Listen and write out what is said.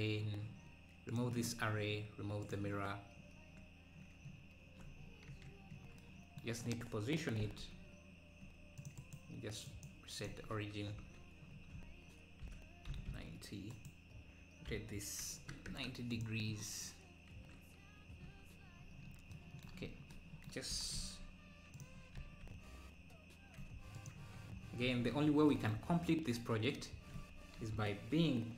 Then remove this array, remove the mirror. Just need to position it. Just set the origin 90. Rotate this 90 degrees. Okay, just again, the only way we can complete this project is by being